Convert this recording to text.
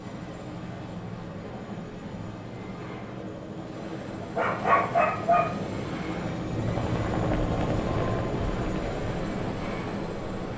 (no speech)